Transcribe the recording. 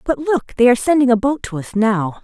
But look, they are sending a boat to us now.